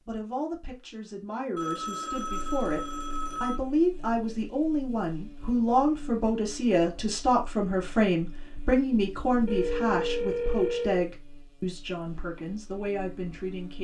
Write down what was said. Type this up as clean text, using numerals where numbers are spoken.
but of all the picture's admirers who stood before it, I believed I was the only one who longed for Boadicea to stop from her frame, bringing me corned beef hash with poached egg. Used John Perkins, the way I've been treating Kate